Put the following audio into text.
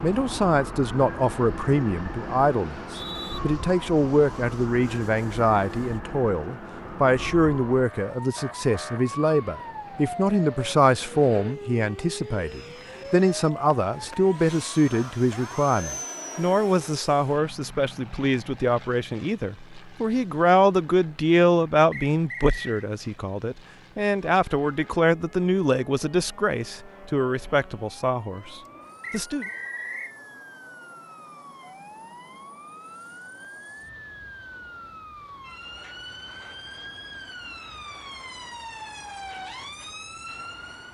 Mental science does not offer a premium to idleness, but it takes all work out of the region of anxiety and toil by assuring the worker of the success of his labour, if not in the precise form he anticipated, then in some other still better suited to his requirement. Nor was the Sawhorse especially pleased with the operation either, for he growled a good deal about being butchered, as he called it, and afterward declared that the new leg was a disgrace to a respectable Sawhorse. The student